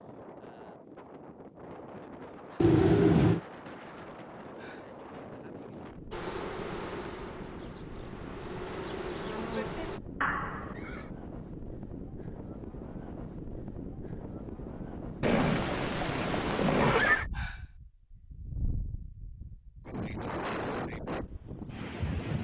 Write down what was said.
(no speech)